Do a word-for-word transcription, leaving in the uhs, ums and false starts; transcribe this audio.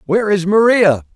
Where is Maria?